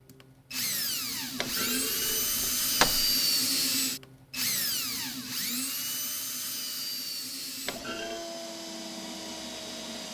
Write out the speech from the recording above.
(no speech)